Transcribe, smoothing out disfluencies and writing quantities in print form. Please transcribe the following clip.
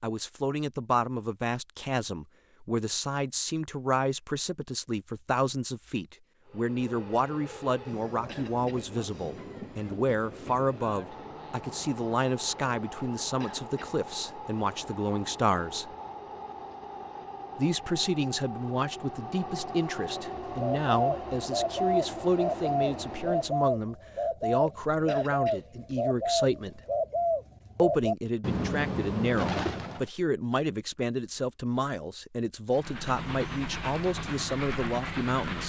I was floating at the bottom of a vast chasm, where the sides seemed to rise precipitously for thousands of feet, where neither watery flood nor rocky wall was visible, and where, far above, I could see the line of sky between the summits of the cliffs and watch the glowing stars. These proceedings had been watched with the deepest interest, and now, as this curious floating thing made its appearance among them, they all crowded around it in eager excitement. Opening, it had been contracted and narrow, but here it might have expanded itself to miles, and its vaulted top might reach almost to the summit of the lofty mountains.